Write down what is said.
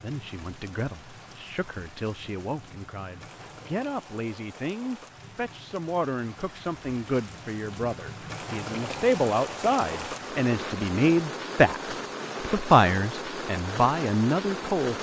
Then she went to Gretel, shook her till she awoke, and cried, "Get up, lazy thing! Fetch some water and cook something good for your brother. He is in the stable outside, and is to be made fat. Put the fires, and buy another coal